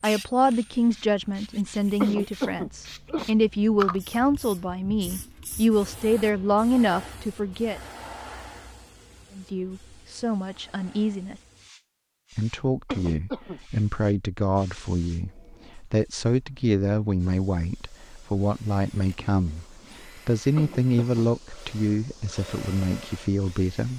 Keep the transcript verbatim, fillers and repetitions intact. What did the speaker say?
I applaud the king's judgment in sending you to France, and if you will be counseled by me, you will stay there long enough to forget and you so much uneasiness. And talk to you, and pray to God for you, that so together we may wait for what light may come. Does anything ever look to you as if it would make you feel better?